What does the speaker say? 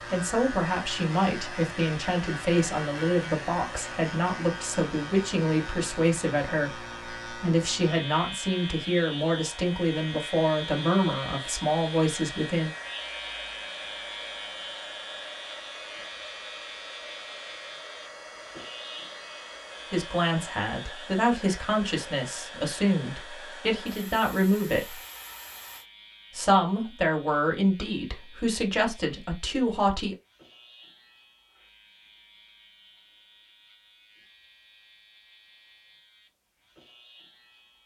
And so perhaps she might, if the enchanted face on the lid of the box had not looked so bewitchingly persuasive at her, and if she had not seemed to hear more distinctly than before the murmur of small voices within. His glance had, without his consciousness, assumed, yet he did not remove it. Some there were, indeed, who suggested a too haughty